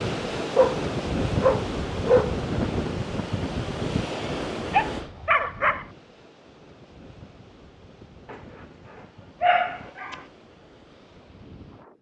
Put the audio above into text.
(no speech)